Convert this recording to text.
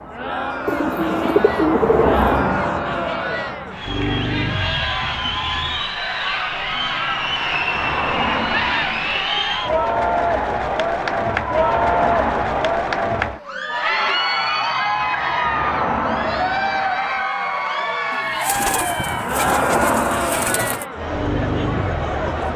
(no speech)